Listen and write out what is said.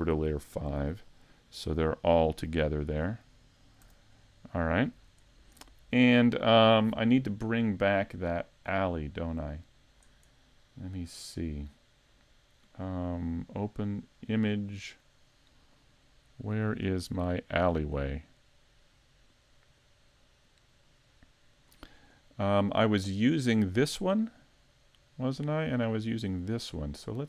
to layer 5. So they're all together there. All right. And I need to bring back that alley, don't I? Let me see. Open image. Where is my alleyway? I was using this one, wasn't I? And I was using this one. So